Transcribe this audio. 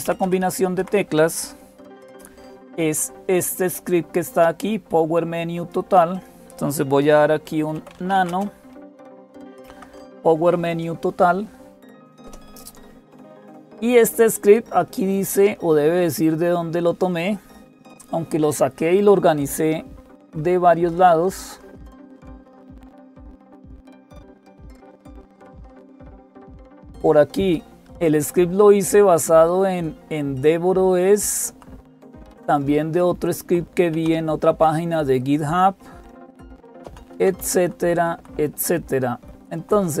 Esta combinación de teclas es este script que está aquí, Power Menu Total. Entonces voy a dar aquí un nano Power Menu Total. Y este script aquí dice, o debe decir de dónde lo tomé, aunque lo saqué y lo organicé de varios lados. Por aquí el script lo hice basado en EndeavorOS, también de otro script que vi en otra página de GitHub, etcétera, etcétera. Entonces